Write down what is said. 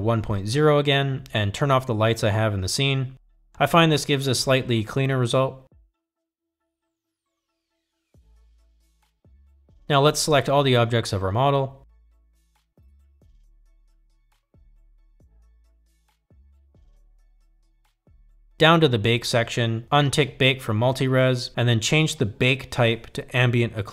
1.0 again and turn off the lights I have in the scene. I find this gives a slightly cleaner result. Now let's select all the objects of our model. Down to the bake section, untick bake from multi-res, and then change the bake type to ambient occlusion.